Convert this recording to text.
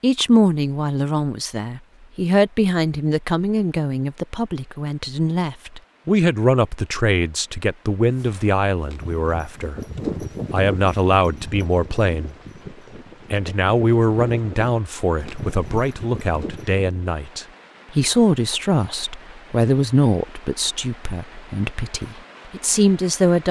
Each morning while Laurent was there, he heard behind him the coming and going of the public who entered and left. We had run up the trades to get the wind of the island we were after. I am not allowed to be more plain. And now we were running down for it with a bright lookout day and night. He saw distrust, where there was naught but stupor and pity. It seemed as though a